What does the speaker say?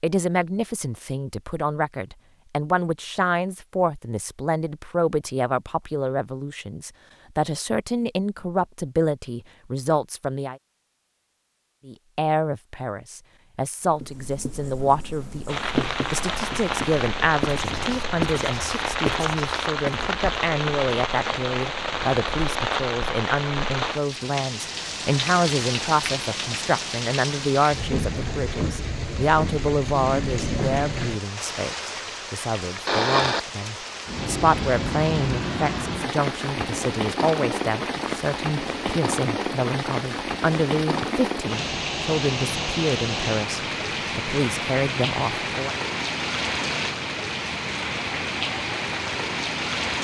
It is a magnificent thing to put on record, and one which shines forth in the splendid probity of our popular revolutions, that a certain incorruptibility results from the air of Paris, as salt exists in the water of the ocean. The statistics give an average of 260 homeless children picked up annually at that period by the police patrols in unenclosed lands, in houses in process of construction, and under the arches of the bridges. The outer boulevard is their breathing space. The suburbs belong to them. The spot where a plane effects its junction with the city is always damp, certain, piercing, melancholy. Under Louis XV, children disappeared in Paris. The police carried them off.